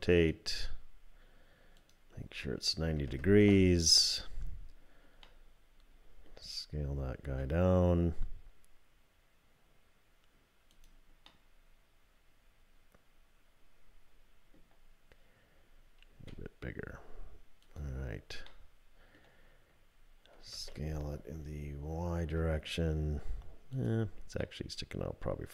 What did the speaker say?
rotate, make sure it's 90 degrees, scale that guy down. A bit bigger. All right. Scale it in the Y direction. It's actually sticking out probably